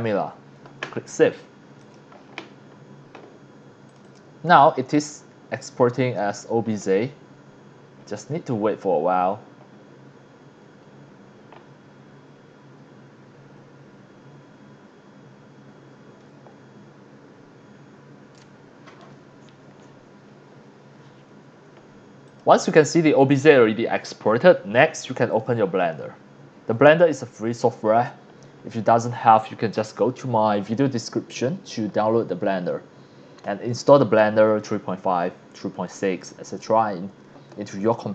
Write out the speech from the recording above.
formula. Click Save. Now it is exporting as OBJ. Just need to wait for a while. Once you can see the OBJ already exported, next you can open your Blender. The Blender is a free software. If it doesn't have, you can just go to my video description to download the Blender and install the Blender 3.5, 3.6, etc. into your computer.